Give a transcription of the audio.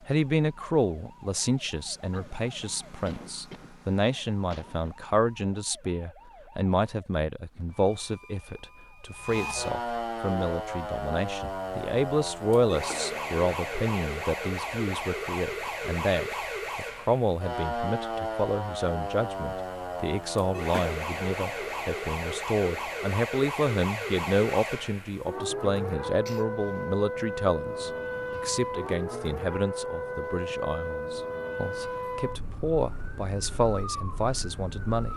Had he been a cruel, licentious, and rapacious prince, the nation might have found courage in despair, and might have made a convulsive effort to free itself from military domination. The ablest royalists were of opinion that these views were correct, and that, if Cromwell had been permitted to follow his own judgment, the exiled lion would never have been restored. Unhappily for him, he had no opportunity of displaying his admirable military talents, except against the inhabitants of the British Isles. Kept poor by his follies and vices, wanted money.